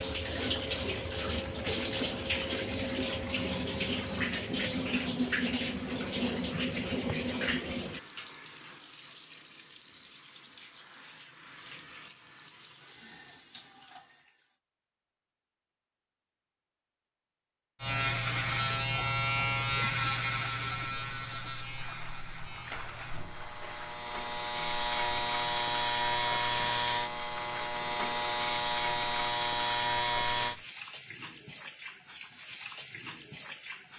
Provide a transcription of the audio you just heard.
(no speech)